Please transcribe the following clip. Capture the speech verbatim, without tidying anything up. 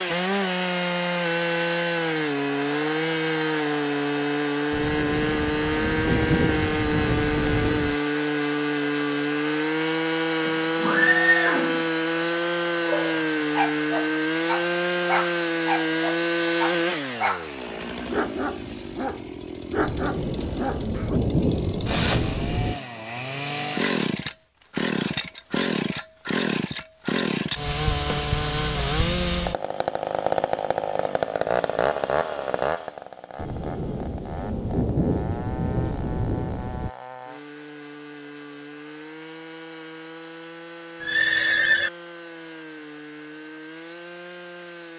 (no speech)